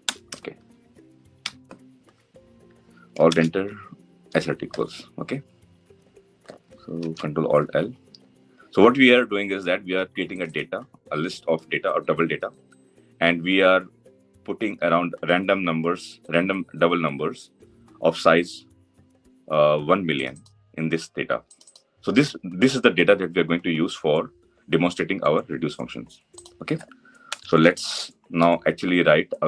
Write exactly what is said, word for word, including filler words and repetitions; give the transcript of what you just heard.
Okay. Alt enter assert equals. Okay. So control alt L. So what we are doing is that we are creating a data, a list of data or double data, and we are putting around random numbers, random double numbers of size uh, one million in this data. So this this is the data that we are going to use for demonstrating our reduce functions. Okay. So let's now actually write a